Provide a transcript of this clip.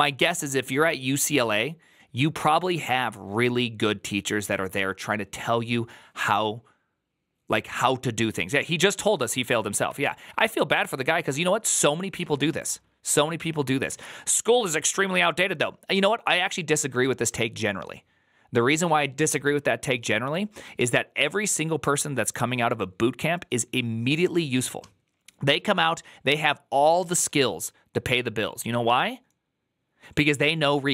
My guess is if you're at UCLA, you probably have really good teachers that are there trying to tell you how to do things. Yeah, he just told us he failed himself. Yeah, I feel bad for the guy because you know what? So many people do this. So many people do this. School is extremely outdated, though. You know what? I actually disagree with this take generally. The reason why I disagree with that take generally is that every single person that's coming out of a boot camp is immediately useful. They come out, they have all the skills to pay the bills. You know why? Because they know